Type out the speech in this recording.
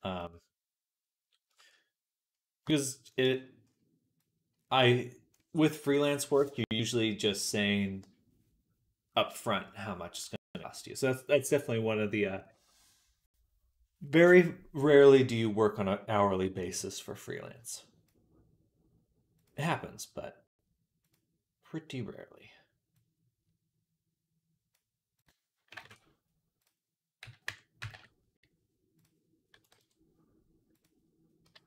Because with freelance work, you're usually just saying upfront how much it's going to cost you. So that's definitely one of the very rarely do you work on an hourly basis for freelance. It happens, but pretty rarely.